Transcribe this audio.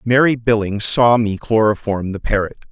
Mary Billings saw me chloroform the parrot.